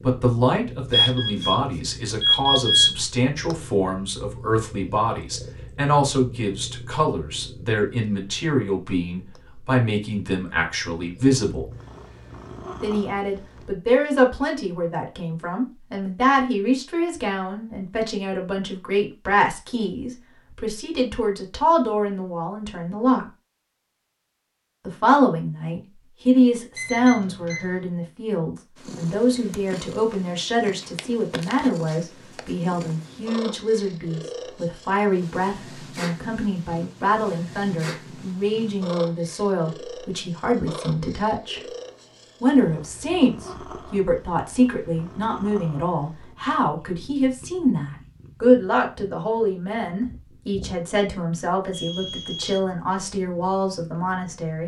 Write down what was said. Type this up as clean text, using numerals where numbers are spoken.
But the light of the heavenly bodies is a cause of substantial forms of earthly bodies, and also gives to colors their immaterial being by making them actually visible. Then he added, "But there is a plenty where that came from." And with that he reached for his gown, and fetching out a bunch of great brass keys, proceeded towards a tall door in the wall and turned the lock. The following night, hideous sounds were heard in the fields, and those who dared to open their shutters to see what the matter was beheld a huge lizard beast with fiery breath and accompanied by rattling thunder raging over the soil, which he hardly seemed to touch. "Wonder of saints," Hubert thought secretly, not moving at all. How could he have seen that? "Good luck to the holy men," each had said to himself as he looked at the chill and austere walls of the monastery.